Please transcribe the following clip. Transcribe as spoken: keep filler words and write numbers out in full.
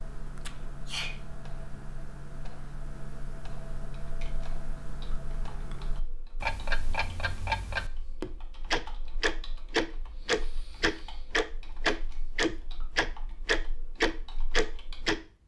(no speech)